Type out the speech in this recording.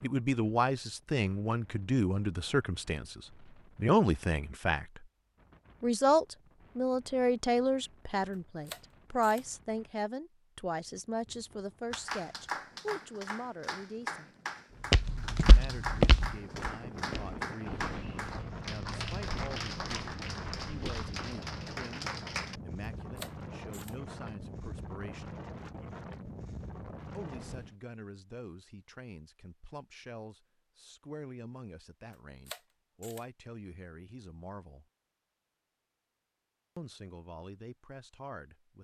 It would be the wisest thing one could do under the circumstances. The only thing, in fact. Result: military tailor's pattern plate. Price, thank heaven, twice as much as for the first sketch, which was moderately decent. The matter to which he gave time and thought freely. Now, despite all his beauty, he was again trim, immaculate, and showed no signs of perspiration. Only such gunner as those he trains can plump shells squarely among us at that range. Oh, I tell you, Harry, he's a marvel. On single volley, they pressed hard, with